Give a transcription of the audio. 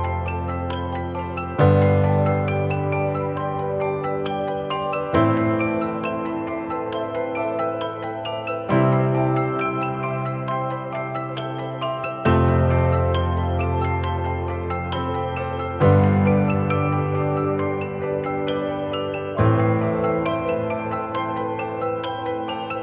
(no speech)